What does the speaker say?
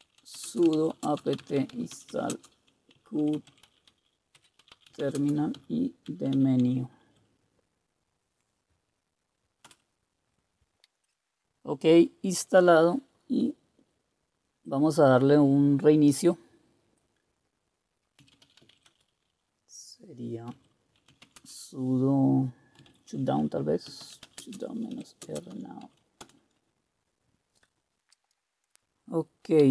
sudo apt install qterminal y dmenu. Ok, instalado, y vamos a darle un reinicio. Sería sudo shutdown, tal vez shutdown -r now. Ok.